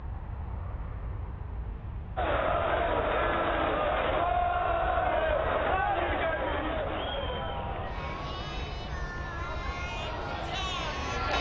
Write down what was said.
(no speech)